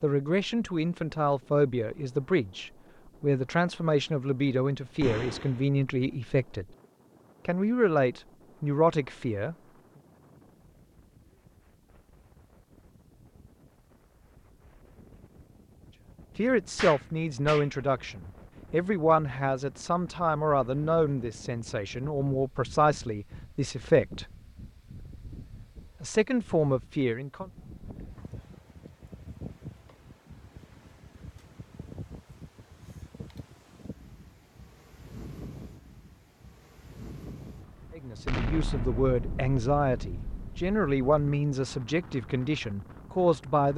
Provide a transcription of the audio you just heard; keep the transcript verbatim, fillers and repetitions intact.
The regression to infantile phobia is the bridge, where the transformation of libido into fear is conveniently effected. Can we relate neurotic fear Fear itself needs no introduction. Everyone has at some time or other known this sensation, or more precisely, this effect. A second form of fear in con in the use of the word anxiety. Generally, one means a subjective condition caused by the